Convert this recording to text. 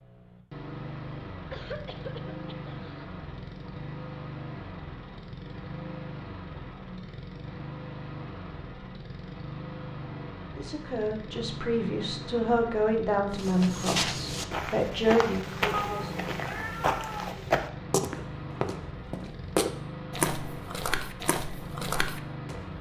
This occurred just previous to her going down to Manor Cross. That journey